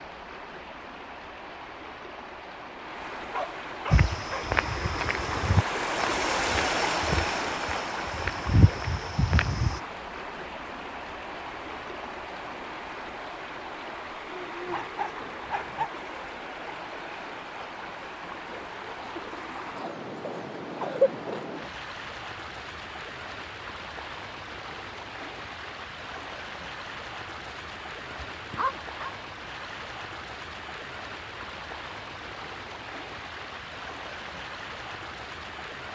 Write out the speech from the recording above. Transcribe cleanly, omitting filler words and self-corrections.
(no speech)